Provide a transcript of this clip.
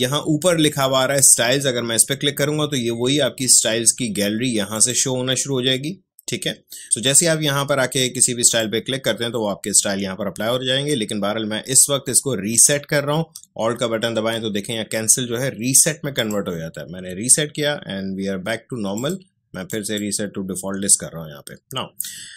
यहाँ ऊपर लिखा हुआ आ रहा है स्टाइल्स, अगर मैं इस पर क्लिक करूंगा तो ये वही आपकी स्टाइल्स की गैलरी यहाँ से शो होना शुरू हो जाएगी। ठीक है, तो जैसे आप यहाँ पर आके किसी भी स्टाइल पे क्लिक करते हैं तो वो आपके स्टाइल यहाँ पर अप्लाई हो जाएंगे। लेकिन बहरहाल मैं इस वक्त इसको रीसेट कर रहा हूँ, ऑल्ट का बटन दबाएं तो देखें यहाँ कैंसिल जो है रीसेट में कन्वर्ट हो जाता है। मैंने रीसेट किया and we are back to normal. मैं फिर से रीसेट टू डिफॉल्ट लिस्ट कर रहा हूँ यहाँ पे। नाउ